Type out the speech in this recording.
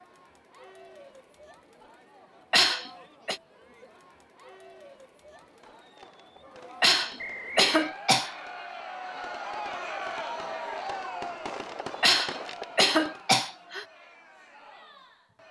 (no speech)